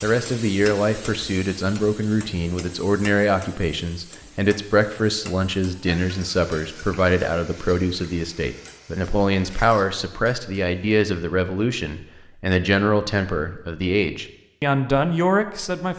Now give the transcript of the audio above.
The rest of the year, life pursued its unbroken routine with its ordinary occupations, and its breakfasts, lunches, dinners, and suppers provided out of the produce of the estate. But Napoleon's power suppressed the ideas of the revolution and the general temper of the age. "Undone, Yorick?" said my